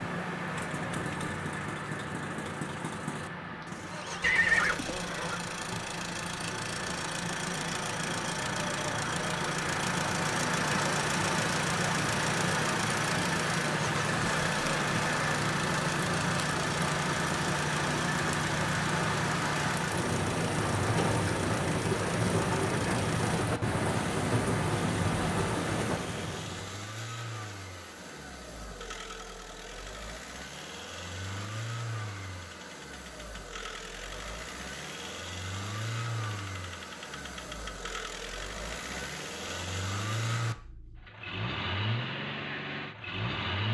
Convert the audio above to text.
(no speech)